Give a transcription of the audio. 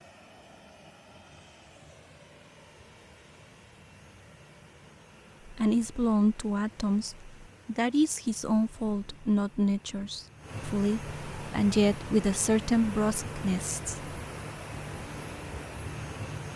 and is blown to atoms, that is his own fault, not nature's, fully, and yet with a certain brusqueness.